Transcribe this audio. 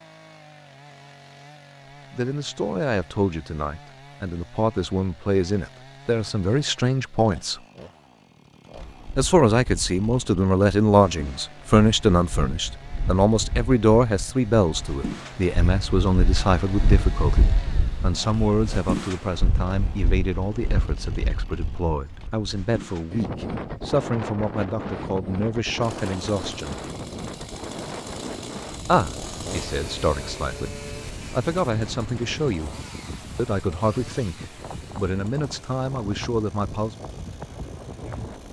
that in the story I have told you tonight, and in the part this woman plays in it, there are some very strange points. As far as I could see, most of them are let in lodgings, furnished and unfurnished, and almost every door has 3 bells to it. The MS was only deciphered with difficulty, and some words have up to the present time evaded all the efforts that the expert employed. I was in bed for a week, suffering from what my doctor called nervous shock and exhaustion. "Ah," he said, starting slightly, "I forgot I had something to show you." That I could hardly think, but in a minute's time I was sure that my pulse